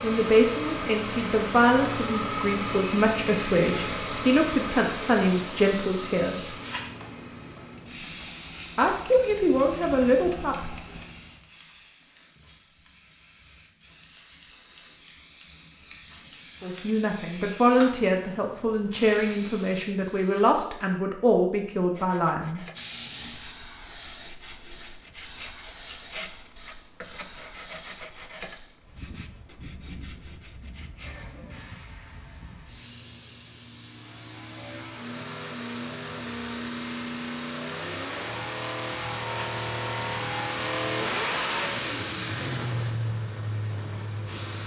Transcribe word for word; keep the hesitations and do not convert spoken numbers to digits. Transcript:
When the basin was emptied, the violence of his grief was much assuaged. He looked at Tant Sunny with gentle tears. Ask him if he won't have a little pup. Wolf knew nothing, but volunteered the helpful and cheering information that we were lost and would all be killed by lions.